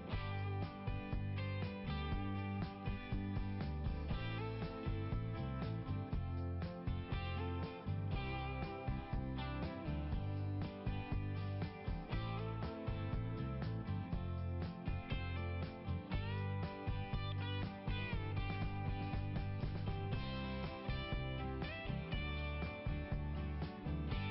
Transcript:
(no speech)